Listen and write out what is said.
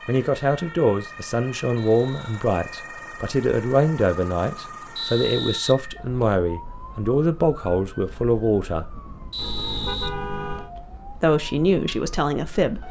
When he got out of doors the sun shone warm and bright, but it had rained overnight, so that it was soft and miry, and all the bog holes were full of water. Though she knew she was telling a fib,